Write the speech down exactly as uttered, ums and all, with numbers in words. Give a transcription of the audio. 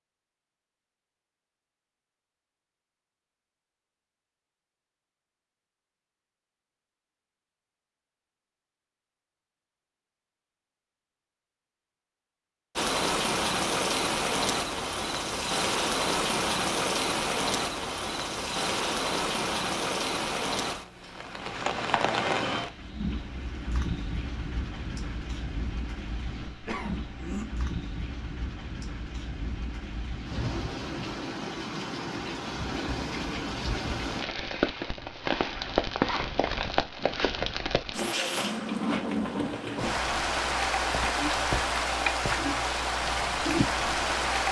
(no speech)